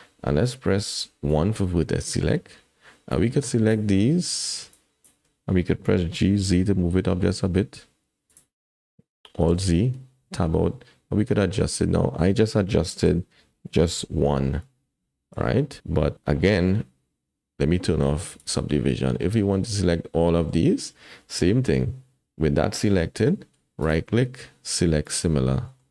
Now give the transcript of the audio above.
let's press 1 for vertex select. We could select these, and we could press Z to move it up just a bit. Alt Z, tab out, and we could adjust it now. I just adjusted just 1. All right, but again, let me turn off subdivision. If we want to select all of these, same thing. With that selected, right click, select similar.